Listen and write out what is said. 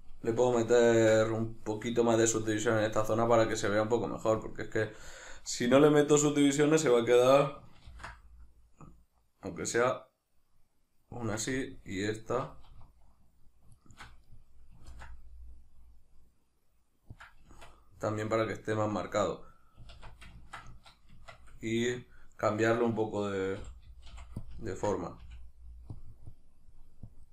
Le puedo meter un poquito más de subdivisión en esta zona para que se vea un poco mejor, porque es que si no le meto subdivisiones se va a quedar, aunque sea una así y esta. También para que esté más marcado. Y cambiarle un poco de forma.